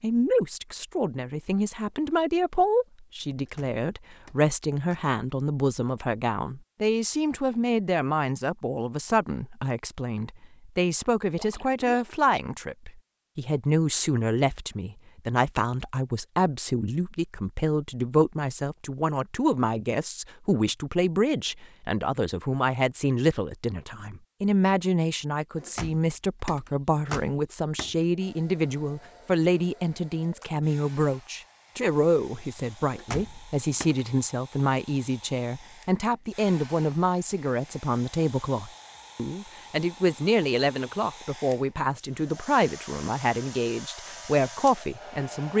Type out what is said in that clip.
"A most extraordinary thing has happened, my dear Paul," she declared, resting her hand on the bosom of her gown. "They seem to have made their minds up all of a sudden," I explained. "They spoke of it as quite a flying trip." He had no sooner left me than I found I was absolutely compelled to devote myself to one or two of my guests who wished to play bridge, and others of whom I had seen little at dinner time. In imagination I could see Mr. Parker bartering with some shady individual for Lady Enterdean's cameo brooch. "Cheero," he said brightly, as he seated himself in my easy chair and tapped the end of one of my cigarettes upon the tablecloth. And it was nearly 11 o'clock before we passed into the private room I had engaged, where coffee and some